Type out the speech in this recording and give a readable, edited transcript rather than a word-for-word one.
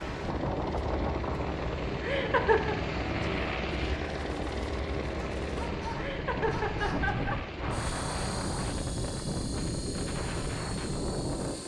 (no speech)